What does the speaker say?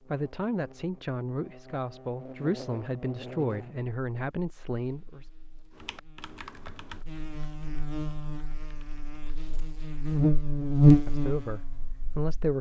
By the time that St. John wrote his Gospel, Jerusalem had been destroyed and her inhabitants slain or passed over, unless they were